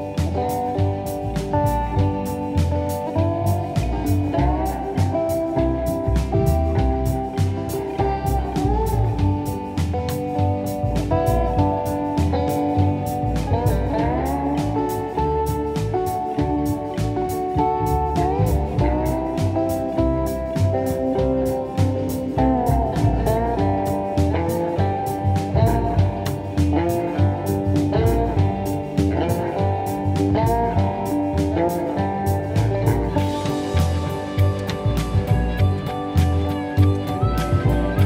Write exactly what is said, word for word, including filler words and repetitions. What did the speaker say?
(no speech)